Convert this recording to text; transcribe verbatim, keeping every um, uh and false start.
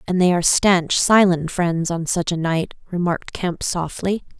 And they are stanch, silent friends on such a night, remarked Kemp softly.